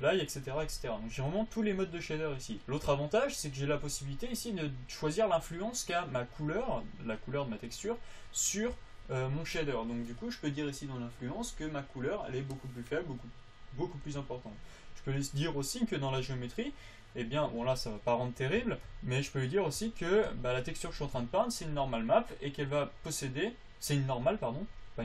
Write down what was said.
etc. Donc j'ai vraiment tous les modes de shader ici. L'autre avantage, c'est que j'ai la possibilité ici de choisir l'influence qu'a ma couleur, la couleur de ma texture, sur mon shader. Donc du coup, je peux dire ici dans l'influence que ma couleur, elle est beaucoup plus faible, beaucoup plus importante. Je peux lui dire aussi que dans la géométrie, eh bien, bon là, ça va pas rendre terrible, mais je peux lui dire aussi que la texture que je suis en train de peindre, c'est une normal map, et qu'elle va posséder, c'est une normale, pardon,